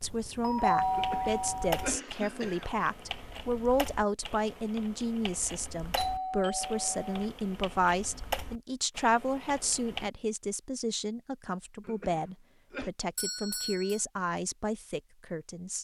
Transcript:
were thrown back, bedsteads, carefully packed, were rolled out by an ingenious system. Berths were suddenly improvised, and each traveler had soon at his disposition a comfortable bed, protected from curious eyes by thick curtains.